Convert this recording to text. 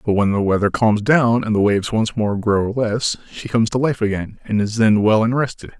But when the weather calms down and the waves once more grow less, she comes to life again and is then well and rested.